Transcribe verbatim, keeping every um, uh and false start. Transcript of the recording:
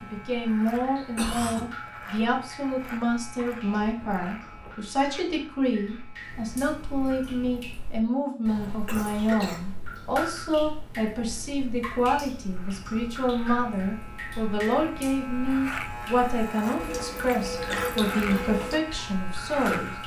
became more and more the absolute master of my heart, to such a degree as not to leave me a movement of my own. Also, I perceived the quality of a spiritual mother, for the Lord gave me what I cannot express for the imperfection of souls,